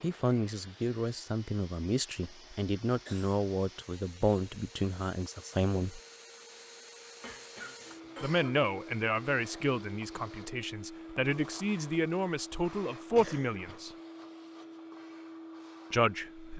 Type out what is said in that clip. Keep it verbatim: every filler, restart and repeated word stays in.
He found Missus Gilroy something of a mystery and did not know what was the bond between her and Sir Simon. The men know, and they are very skilled in these computations, that it exceeds the enormous total of forty millions. Judge,